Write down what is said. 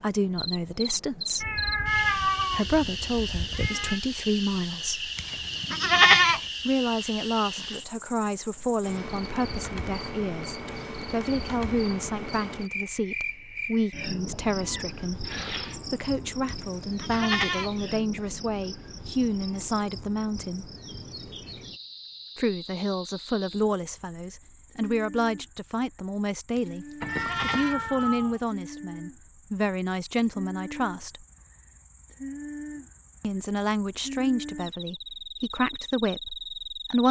I do not know the distance. Her brother told her that it was 23 miles. Realising at last that her cries were falling upon purposely deaf ears, Beverly Calhoun sank back into the seat, weak and terror-stricken. The coach rattled and bounded along the dangerous way hewn in the side of the mountain. True, the hills are full of lawless fellows, and we are obliged to fight them almost daily, but you have fallen in with honest men, very nice gentlemen, I trust. In a language strange to Beverly, he cracked the whip,